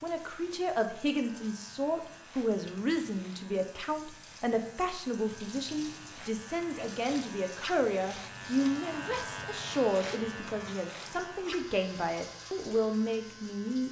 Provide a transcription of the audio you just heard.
when a creature of Higginson's sort, who has risen to be a count and a fashionable physician, descends again to be a courier, you may rest assured it is because he has something to gain by it. It will make me